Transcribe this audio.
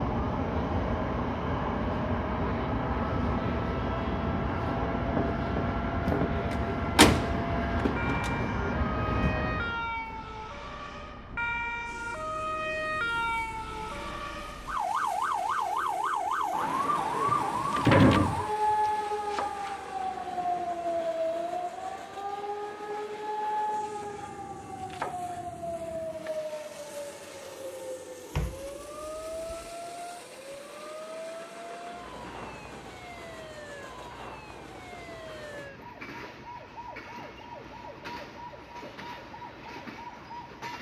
(no speech)